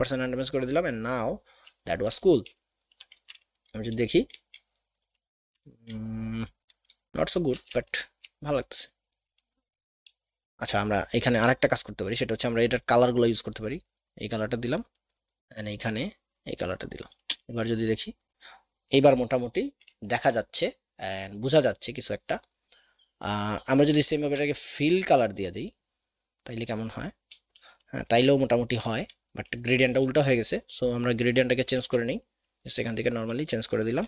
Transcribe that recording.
randomize করে দিলাম and now that was cool আমি যদি দেখি not so good but ভালো লাগতেছে আচ্ছা আমরা এখানে আরেকটা কাজ করতে পারি সেটা হচ্ছে আমরা এটার কালারগুলো ইউজ করতে পারি এই কালারটা দিলাম and এখানে এই কালারটা দিলাম এবার যদি দেখি এইবার মোটামুটি দেখা যাচ্ছে and বোঝা যাচ্ছে কিছু একটা আমরা যদি সেম ভাবে এটাকে ফিল কালার দিয়ে দেই তাইলে কেমন হয় হ্যাঁ তাইলেও মোটামুটি হয় বাট গ্রেডিয়েন্টটা উল্টো হয়ে গেছে সো আমরা গ্রেডিয়েন্টটাকে চেঞ্জ করে নেই সেখান থেকে নরমালি চেঞ্জ করে দিলাম